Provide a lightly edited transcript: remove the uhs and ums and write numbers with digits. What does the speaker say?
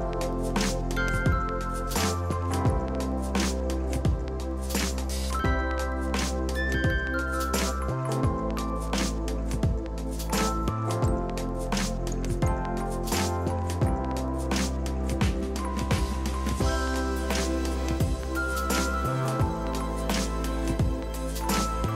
(no speech)